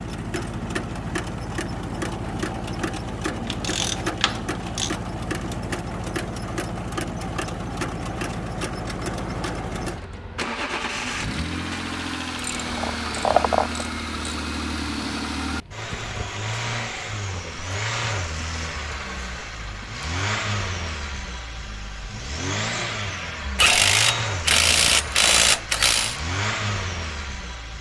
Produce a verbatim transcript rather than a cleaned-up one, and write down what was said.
(no speech)